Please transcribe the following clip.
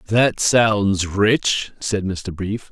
"That sounds rich," said Mr. Brief.